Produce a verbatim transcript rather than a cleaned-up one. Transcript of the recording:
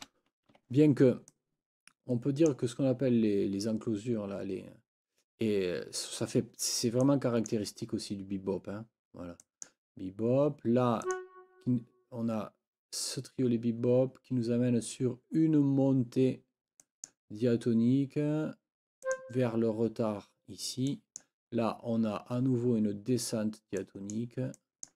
Bien que on peut dire que ce qu'on appelle les, les enclosures, là, les, et ça fait, c'est vraiment caractéristique aussi du bebop. Hein, voilà. Bebop, là, on a ce triolet bebop qui nous amène sur une montée diatonique vers le retard ici. Là, on a à nouveau une descente diatonique.